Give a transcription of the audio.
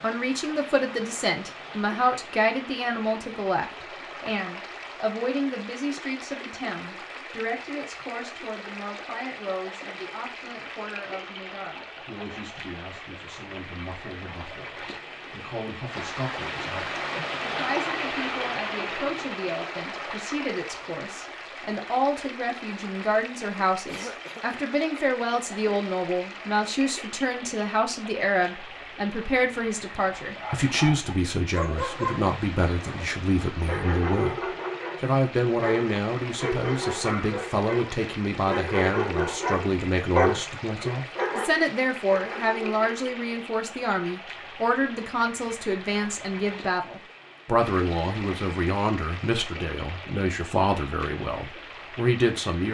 On reaching the foot of the descent, Mahout guided the animal to the left, and, avoiding the busy streets of the town, directed its course toward the more quiet roads of the opulent quarter of Megara. He always used to be asking for someone to muffle the buffle. They call them huffle-scuffle, The cries of the people at the approach of the elephant preceded its course, and all took refuge in gardens or houses. After bidding farewell to the old noble, Malchus returned to the house of the Arab and prepared for his departure. If you choose to be so generous, would it not be better that you should leave it me in your will? Could I have been what I am now, do you suppose, if some big fellow had taken me by the hand and was struggling to make an honest of myself? The Senate, therefore, having largely reinforced the army, ordered the consuls to advance and give battle. Brother-in-law, who was over yonder, Mr. Dale, knows your father very well, where he did some years